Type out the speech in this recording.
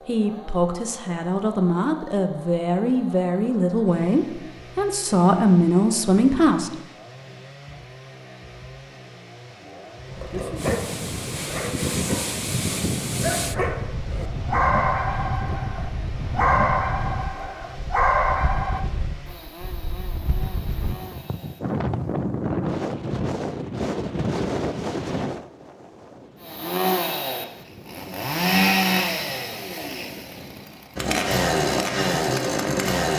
He poked his head out of the mud a very, very little way and saw a minnow swimming past.